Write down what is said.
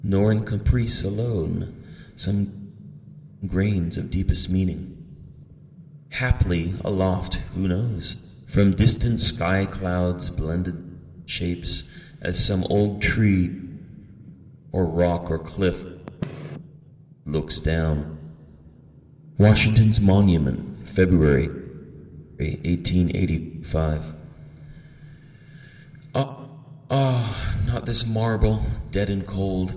nor in caprice alone some grains of deepest meaning. Haply aloft, who knows, from distant sky clouds blended shapes, as some old tree or rock or cliff looks down. Washington's Monument, February 1885. Not this marble, dead and cold,